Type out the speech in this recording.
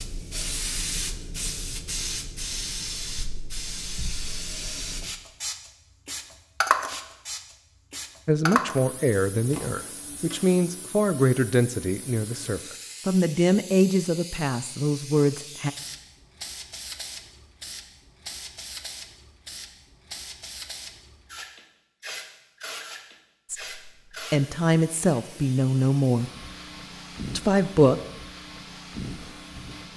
Has much more air than the Earth, which means far greater density near the surface. From the dim ages of the past, those words and time itself be known no more. 5 book